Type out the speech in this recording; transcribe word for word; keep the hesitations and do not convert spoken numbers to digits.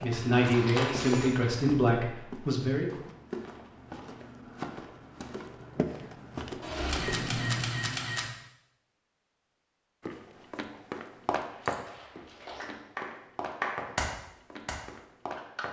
Miss Nightingale, simply dressed in black, was very